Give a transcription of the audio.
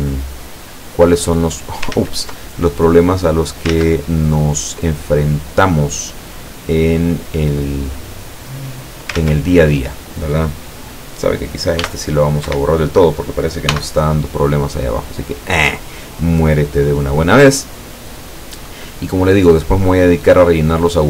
cuáles son los problemas a los que nos enfrentamos en el día a día, ¿verdad? Sabe que quizás este sí lo vamos a borrar del todo porque parece que nos está dando problemas ahí abajo, así que muérete de una buena vez. Y como le digo, después me voy a dedicar a rellenar los agujeros